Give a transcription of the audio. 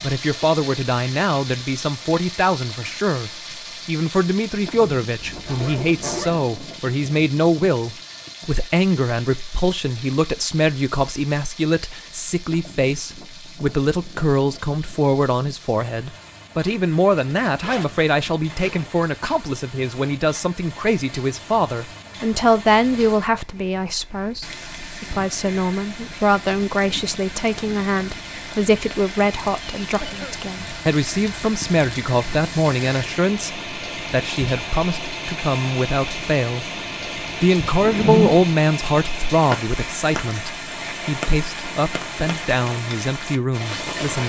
But if your father were to die now, there'd be some 40,000 for sure. Even for Dmitri Fyodorovich, whom he hates so, for he's made no will." With anger and repulsion he looked at Smerdyukov's emasculate, sickly face, with the little curls combed forward on his forehead. "But even more than that, I am afraid I shall be taken for an accomplice of his when he does something crazy to his father." "Until then you will have to be, I suppose," replied Sir Norman, rather ungraciously taking her hand as if it were red hot and dropping it again. Had received from Smerdyakov that morning an assurance that she had promised to come without fail. The incorrigible old man's heart throbbed with excitement. He paced up and down his empty room, listening.